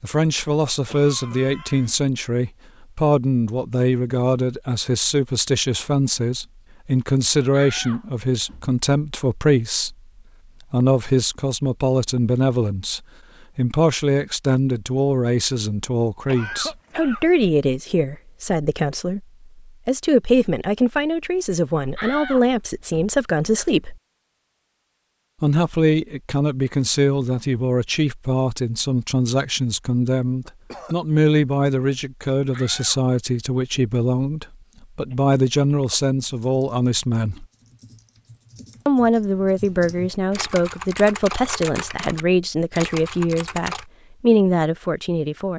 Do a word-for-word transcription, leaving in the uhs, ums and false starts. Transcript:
The French philosophers of the eighteenth century pardoned what they regarded as his superstitious fancies in consideration of his contempt for priests and of his cosmopolitan benevolence, impartially extended to all races and to all creeds. "How dirty it is here," sighed the councillor. "As to a pavement, I can find no traces of one, and all the lamps, it seems, have gone to sleep." Unhappily, it cannot be concealed that he bore a chief part in some transactions condemned, not merely by the rigid code of the society to which he belonged, but by the general sense of all honest men. One of the worthy burghers now spoke of the dreadful pestilence that had raged in the country a few years back, meaning that of fourteen eighty-four.